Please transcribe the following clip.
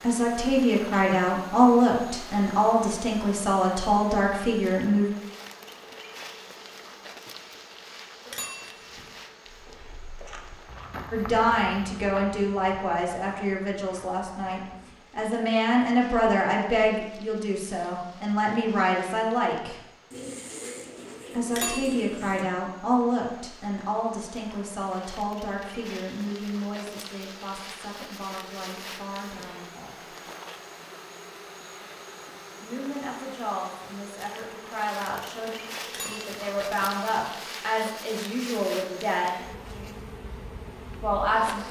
As Octavia cried out, all looked, and all distinctly saw a tall, dark figure move. We're dying to go and do likewise after your vigils last night. As a man and a brother, I beg you'll do so, and let me ride as I like. As Octavia cried out, all looked, and all distinctly saw a tall, dark figure moving noiselessly across the second bar of light far down the hall. Movement of the jaws in this effort to cry aloud showed me that they were bound up, as is usual with the dead, while absent